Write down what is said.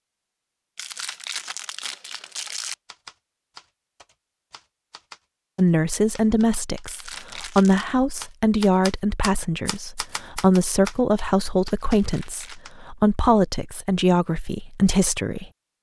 On nurses and domestics, on the house and yard and passengers, on the circle of household acquaintance, on politics and geography and history.